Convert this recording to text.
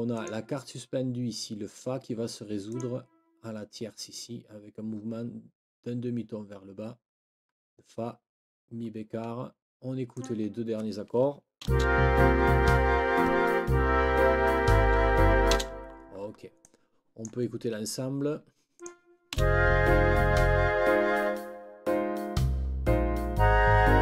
On a la carte suspendue ici, le Fa, qui va se résoudre à la tierce ici, avec un mouvement d'un demi-ton vers le bas. Fa, Mi bécard. On écoute les deux derniers accords. Ok. On peut écouter l'ensemble.